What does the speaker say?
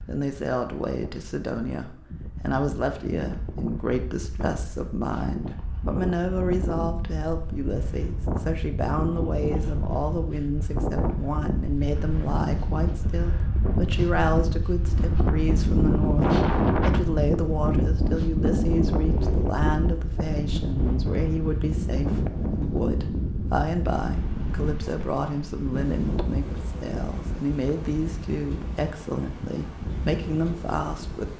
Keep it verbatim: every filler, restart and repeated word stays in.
and they sailed away to Cydonia, and I was left here in great distress of mind. But Minerva resolved to help Ulysses, so she bound the ways of all the winds except one, and made them lie quite still. But she roused a good stiff breeze from the north, that should lay the waters till Ulysses reached the land of the Phaeacians, where he would be safe in the wood. By and by, Calypso brought him some linen to make sails, and he made these too excellently, making them fast with